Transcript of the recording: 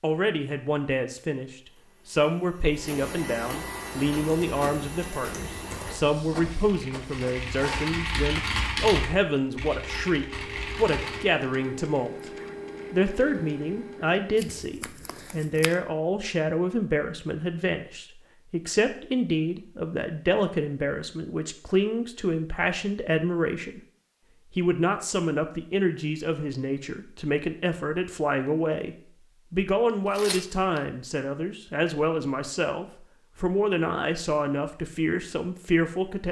Already had one dance finished. Some were pacing up and down, leaning on the arms of their partners. Some were reposing from their exertions when, oh heavens, what a shriek! What a gathering tumult! Their third meeting I did see, and there all shadow of embarrassment had vanished, except, indeed, of that delicate embarrassment which clings to impassioned admiration. He would not summon up the energies of his nature to make an effort at flying away. "Begone while it is time," said others, as well as myself, for more than I saw enough to fear some fearful catastrophe.